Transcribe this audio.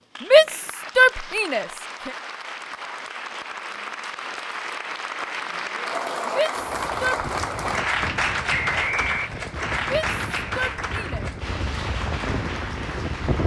Mr. Penis!